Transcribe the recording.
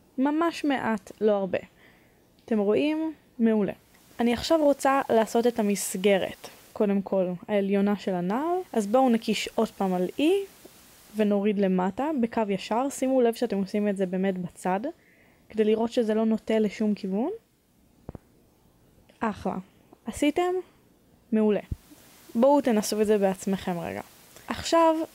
ממש מעט, לא הרבה. אתם רואים? מעולה. אני עכשיו רוצה לעשות את המסגרת. קודם כל, העליונה של הנעל. אז בואו נקיש עוד פעם על E, ונוריד למטה בקו ישר. שימו לב שאתם עושים את זה באמת בצד, כדי לראות שזה לא נוטה לשום כיוון. אחלה. עשיתם? מעולה. בואו תנסו את זה בעצמכם רגע. עכשיו